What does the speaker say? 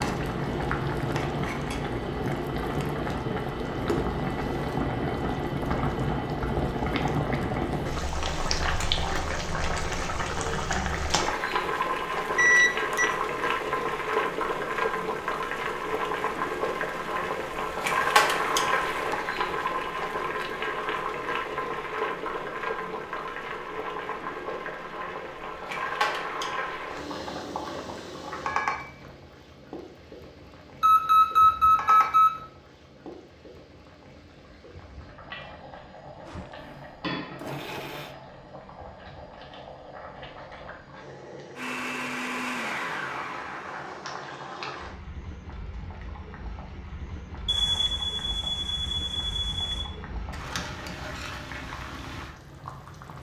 (no speech)